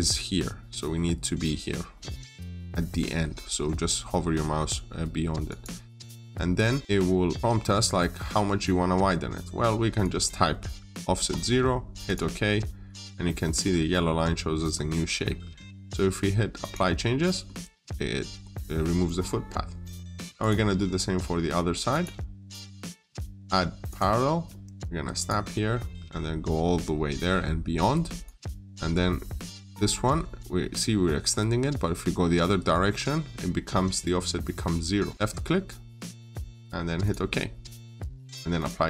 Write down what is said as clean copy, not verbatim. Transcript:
is here, so we need to be here at the end. So just hover your mouse beyond it, and then it will prompt us like how much you want to widen it. Well, we can just type offset 0, hit OK, and you can see the yellow line shows us a new shape. So if we hit apply changes, it removes the footpath. Now we're gonna do the same for the other side. Add parallel, we're gonna snap here and then go all the way there and beyond. And then this one, we're extending it, but if we go the other direction, the offset becomes 0. Left click and then hit OK, and then apply